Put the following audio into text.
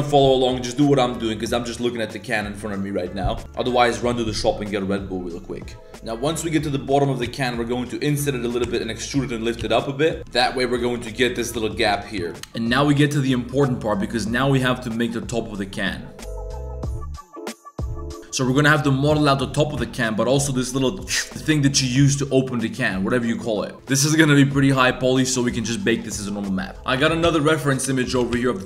follow along, just do what I'm doing, because I'm just looking at the can in front of me right now. Otherwise, run to the shop and get a Red Bull real quick. Now, once we get to the bottom of the can, we're going to insert it a little bit and extrude it and lift it up a bit. That way, we're going to get this little gap here. And now we get to the important part, because now we have to make the top of the can. So we're gonna have to model out the top of the can, but also this little thing that you use to open the can, whatever you call it. This is gonna be pretty high poly, so we can just bake this as a normal map. I got another reference image over here of